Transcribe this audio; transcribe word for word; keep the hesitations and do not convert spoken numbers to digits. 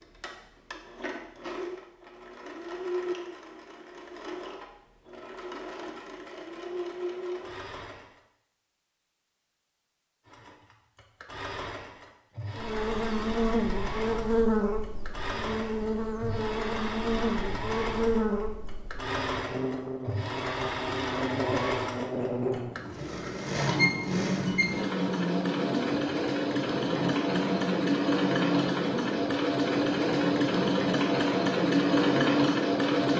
(no speech)